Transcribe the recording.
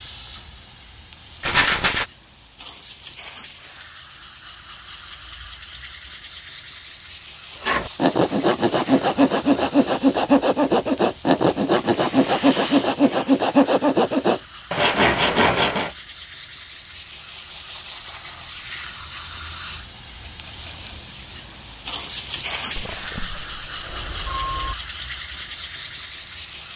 (no speech)